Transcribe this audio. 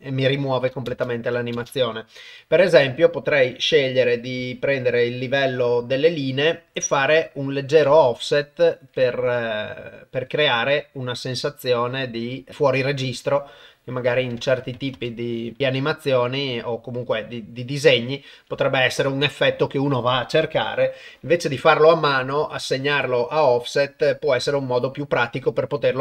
e mi rimuove completamente l'animazione. Per esempio potrei scegliere di prendere il livello delle linee e fare un leggero offset per creare una sensazione di fuori registro, che magari in certi tipi di animazioni o comunque di disegni potrebbe essere un effetto che uno va a cercare. Invece di farlo a mano, assegnarlo a offset può essere un modo più pratico per poterlo